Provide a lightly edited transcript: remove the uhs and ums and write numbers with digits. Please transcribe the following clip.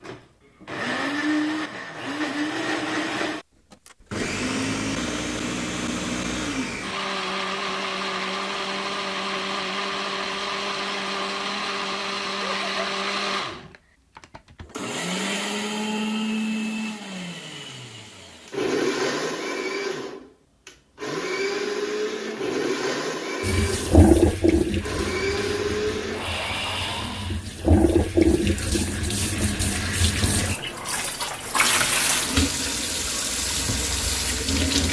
(no speech)